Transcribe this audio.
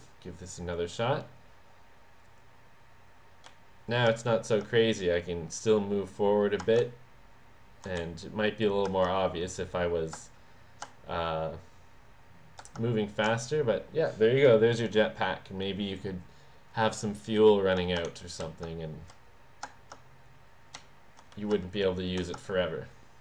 give this another shot. Now it's not so crazy. I can still move forward a bit, and it might be a little more obvious if I was moving faster, but yeah, there you go. There's your jetpack. Maybe you could have some fuel running out or something, and you wouldn't be able to use it forever.